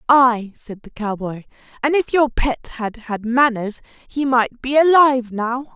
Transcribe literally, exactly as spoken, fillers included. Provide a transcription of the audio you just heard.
"Aye," said the cowboy, "and if your pet had had manners, he might be alive now."